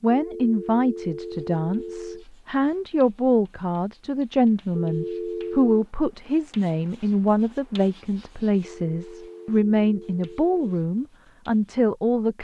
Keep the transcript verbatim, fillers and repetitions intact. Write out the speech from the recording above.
When invited to dance, hand your ball card to the gentleman, who will put his name in one of the vacant places. Remain in the ballroom until all the